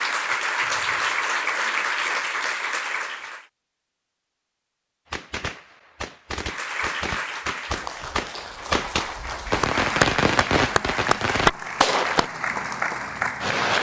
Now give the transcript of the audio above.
(no speech)